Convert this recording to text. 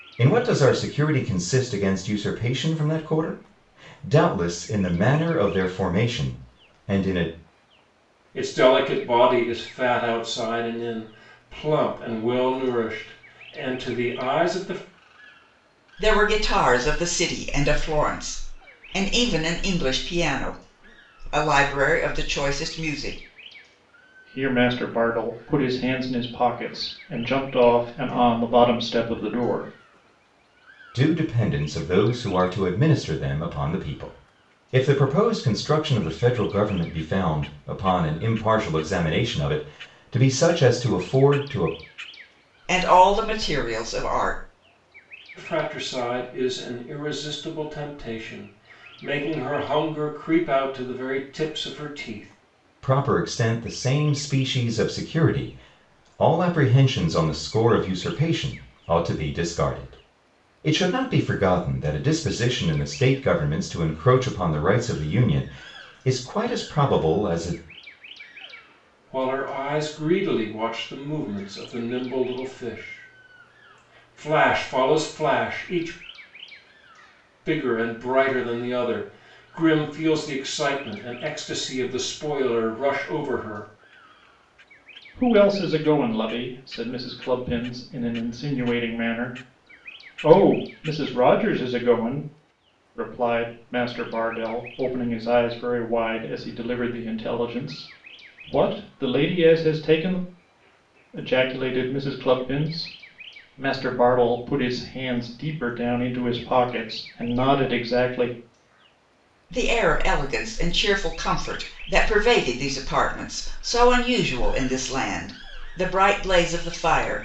In what does our security consist against usurpation from that quarter? Doubtless in the manner of their formation, and in a... Its delicate body is fat outside and in, plump and well-nourished, and to the eyes of the... There were guitars of the city and of Florence, and even an English piano, a library of the choicest music. Here Master Bartle put his hands in his pockets and jumped off and on the bottom step of the door. Due dependence of those who are to administer them upon the people. If the proposed construction of the federal government be found, upon an impartial examination of it, to be such as to afford to... And all the materials of art. Fratricide is an irresistible temptation, making her hunger creep out to the very tips of her teeth. Proper extent the same species of security, all apprehensions on the score of usurpation ought to be discarded. It should not be forgotten that a disposition in the state governments to encroach upon the rights of the Union is quite as probable as it... While her eyes greedily watch the movements of the nimble little fish. Flash follows flash, each bigger and brighter than the other. Grim feels the excitement and ecstasy of the spoiler rush over her. "Who else is a-goin', lovey?" said Mrs. Clubpins in an insinuating manner. "Oh, Mrs. Rogers is a-goin'," replied Master Bardell, opening his eyes very wide as he delivered the intelligence. "What, the lady as has taken..." ejaculated Mrs. Clubpins. Master Bartle put his hands deeper down into his pockets and nodded exactly. The air of elegance and cheerful comfort that pervaded these apartments, so unusual in this land, the bright blaze of the fire,